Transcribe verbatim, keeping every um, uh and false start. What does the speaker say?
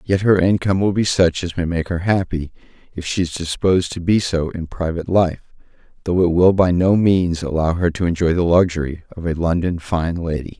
Yet her income will be such as may make her happy, if she is disposed to be so in private life, though it will by no means allow her to enjoy the luxury of a London fine lady.